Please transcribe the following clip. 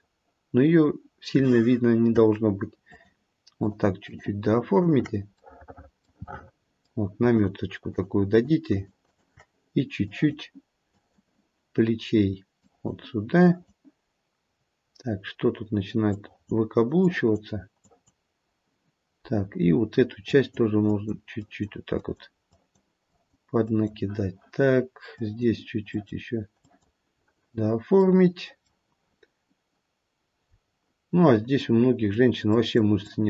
Но ее сильно видно не должно быть. Вот так чуть-чуть дооформите. Вот наметочку такую дадите. И чуть-чуть плечей вот сюда. Так, что тут начинает выкаблучиваться. Так, и вот эту часть тоже нужно чуть-чуть вот так вот поднакидать. Так, здесь чуть-чуть еще дооформить. Ну, а здесь у многих женщин вообще мышцы не